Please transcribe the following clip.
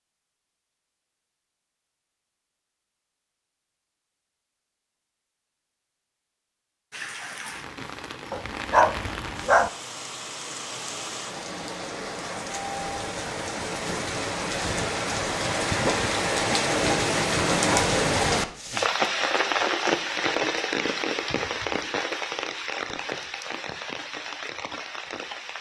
(no speech)